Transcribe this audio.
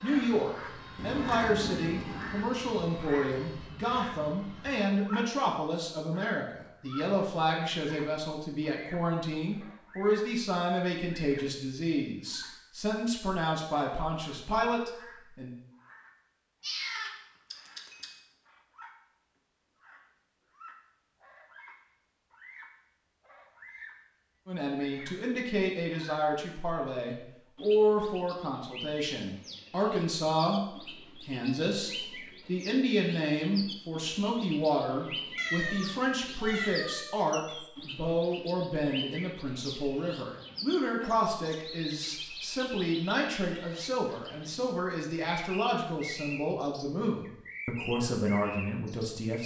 New York, Empire City, Commercial Emporium, Gotham, and Metropolis of America. The yellow flag shows a vessel to be at quarantine or is the sign of a contagious disease. Sentence pronounced by Pontius Pilate and an enemy to indicate a desire to parley or for consultation. Arkansas, Kansas, the Indian name for smoky water with the French prefix arc, bow or bend in the principal river. Lunar caustic is simply nitrate of silver, and silver is the astrological symbol of the moon. In the course of an argument with Dostoevsky,